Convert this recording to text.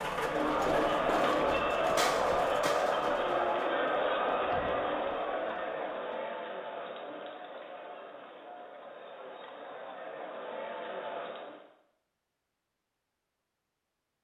(no speech)